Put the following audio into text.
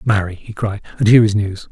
"Marry," he cried, "and here is news.